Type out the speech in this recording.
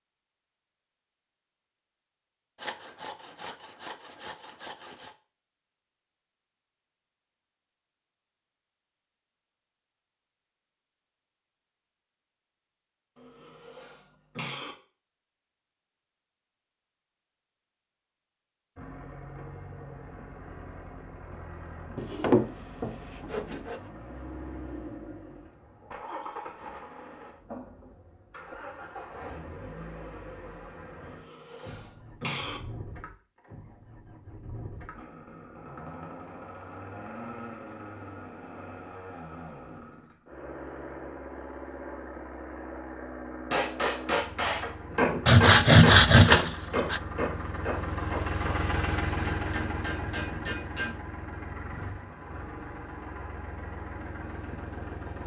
(no speech)